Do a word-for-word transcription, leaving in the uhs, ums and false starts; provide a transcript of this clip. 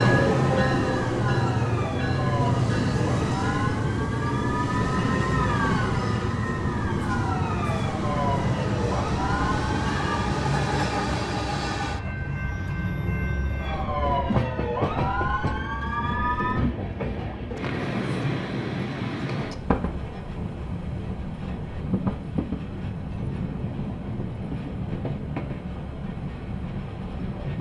(no speech)